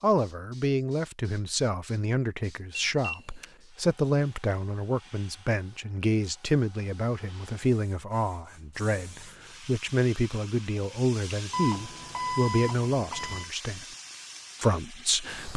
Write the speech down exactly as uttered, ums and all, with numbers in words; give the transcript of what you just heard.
Oliver, being left to himself in the undertaker's shop, set the lamp down on a workman's bench and gazed timidly about him with a feeling of awe and dread, which many people a good deal older than he will be at no loss to understand. Franz.